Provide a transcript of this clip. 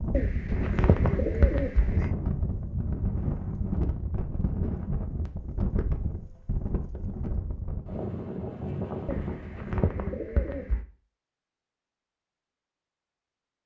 (no speech)